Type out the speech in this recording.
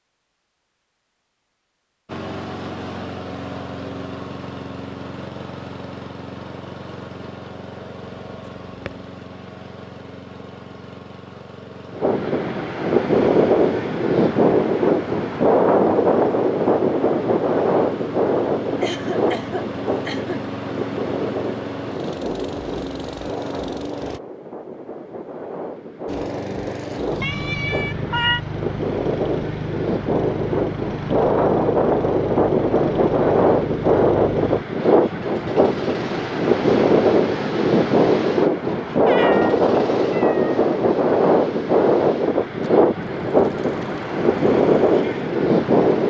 (no speech)